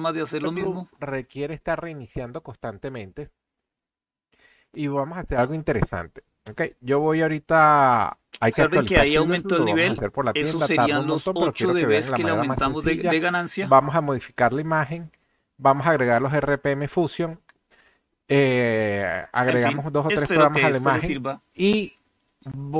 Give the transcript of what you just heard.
más de hacer lo mismo. Requiere estar reiniciando constantemente. Y vamos a hacer algo interesante. Okay, yo voy ahorita. Observen que ahí aumentó el nivel. Esos serían los 8 de vez que le aumentamos de ganancia. Vamos a modificar la imagen. Vamos a agregar los RPM Fusion. Agregamos 2 o 3 programas a la imagen. Y